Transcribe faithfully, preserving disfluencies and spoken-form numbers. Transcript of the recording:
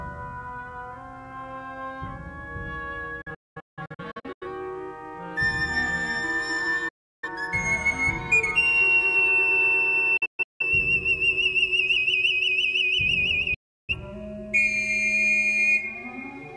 (no speech)